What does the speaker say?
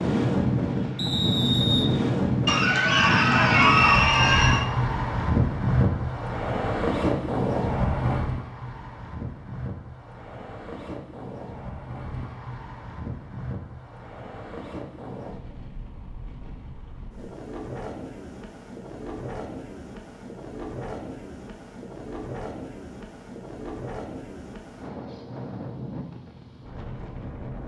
(no speech)